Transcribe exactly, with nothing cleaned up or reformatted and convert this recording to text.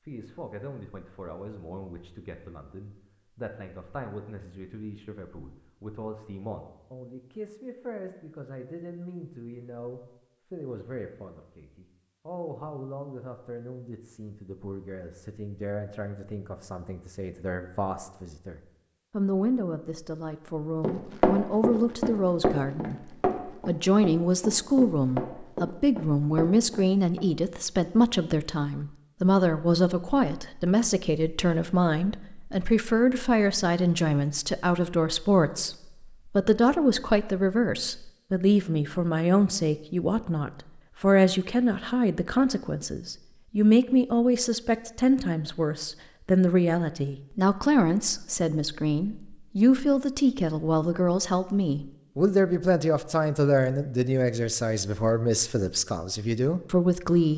Phileas Fogg had only twenty-four hours more in which to get to London. That length of time was necessary to reach Liverpool, with all steam on. "Only kiss me first, because I didn't mean to, you know." Philly was very fond of Katy. Oh, how long that afternoon did seem to the poor girl, sitting there and trying to think of something to say to their vast visitor. From the window of this delightful room, one overlooked the rose garden. Adjoining was the schoolroom, a big room where Miss Green and Edith spent much of their time. The mother was of a quiet, domesticated turn of mind, and preferred fireside enjoyments to out-of-door sports. But the daughter was quite the reverse. "Believe me, for my own sake, you ought not, for as you cannot hide the consequences, you make me always suspect ten times worse than the reality." "Now, Clarence," said Miss Green, "you fill the tea-kettle while the girls help me." "Will there be plenty of time to learn the new exercise before Miss Phillips comes, if you do?" For with glee